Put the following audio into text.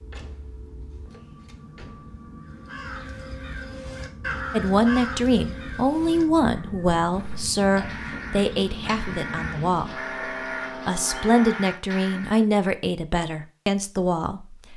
Had one nectarine, only one. Well, sir, they ate half of it on the wall. A splendid nectarine, I never ate a better. Against the wall.